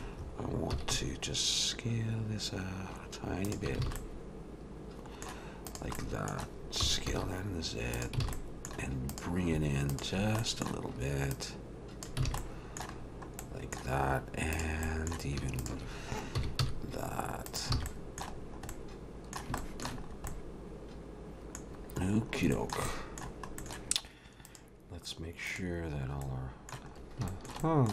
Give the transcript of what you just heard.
I want to just scale this out a tiny bit, like that. Scale that in the Z and bring it in just a little bit, like that, and even that. Okie doke. Let's make sure that all our